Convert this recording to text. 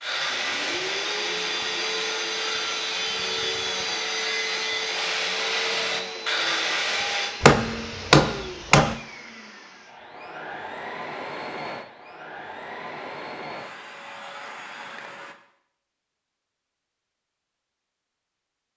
(no speech)